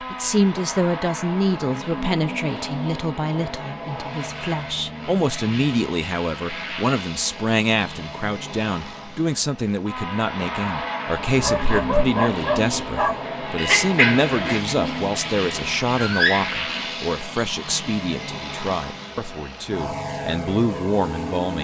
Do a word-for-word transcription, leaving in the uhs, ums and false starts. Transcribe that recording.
It seemed as though a dozen needles were penetrating little by little into his flesh. Almost immediately, however, one of them sprang aft and crouched down, doing something that we could not make out. Our case appeared pretty nearly desperate, but a seaman never gives up whilst there is a shot in the locker or a fresh expedient to be tried. Northward, too, and blew warm and balmy.